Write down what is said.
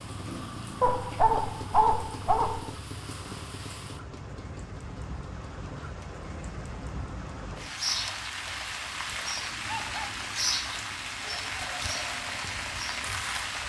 (no speech)